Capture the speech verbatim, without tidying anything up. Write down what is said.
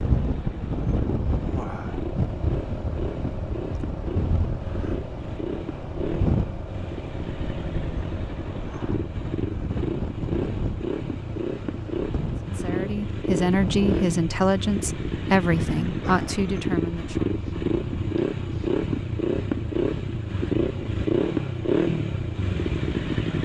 Sincerity, his energy, his intelligence, everything ought to determine the choice.